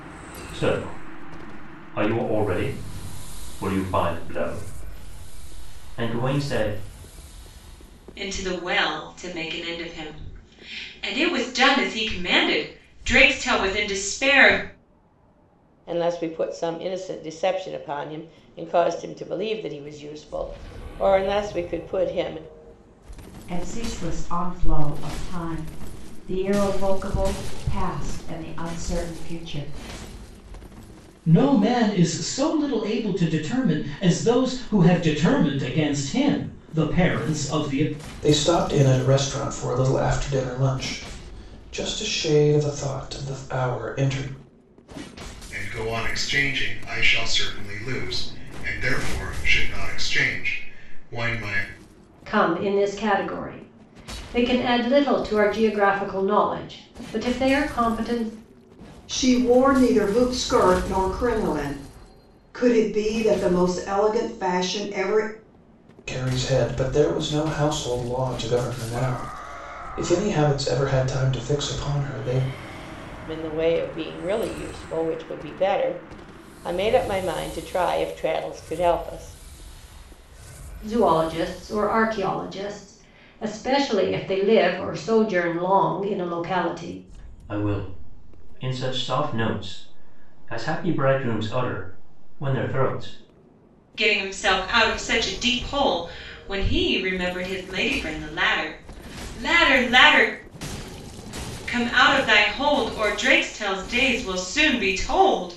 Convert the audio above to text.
So, are you all ready? Will you find below? And Gawain said, Into the well to make an end of him. And it was done as he commanded. Drakestail was in despair. Unless we put some innocent deception upon him and caused him to believe that he was useful, or unless we could put him at ceaseless onflow of time, the irrevocable past and the uncertain future. No man is so little able to determine as those who have determined against him, the parents of the... They stopped in at a restaurant for a little after-dinner lunch. Just a shade of a thought of the hour entered. And go on exchanging, I shall certainly lose, and therefore should not exchange. Why my... come in this category. They can add little to our geographical knowledge, but if they are competent... She wore neither hoop skirt nor crinoline. Could it be that the most elegant fashion ever... Gary's head, but there was no household law to govern her now. If any habits ever had time to fix upon her, they... In the way of being really useful, which would be better, I made up my mind to try if Traddles could help us. Zoologists or archaeologists, especially if they live or sojourn long in a locality. I will, in such soft notes as happy bridegrooms utter when their throats. Getting himself out of such a deep hole when he remembered his lady friend the ladder. Ladder, ladder! Come out of thy hold, or Drakestail's days will soon be told.